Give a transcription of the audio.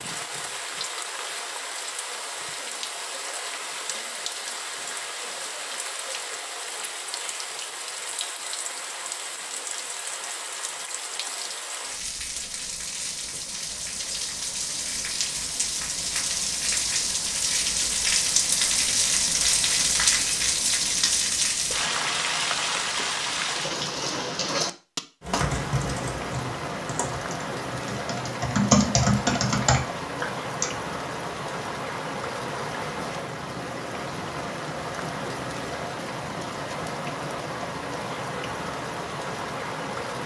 (no speech)